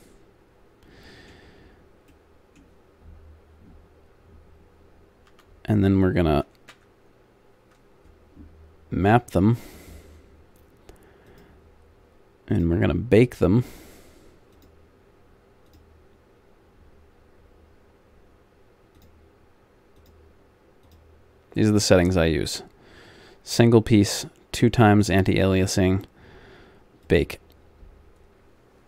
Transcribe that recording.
And then we're gonna map them. And we're gonna bake them. These are the settings I use. Single piece, 2 times anti-aliasing, bake.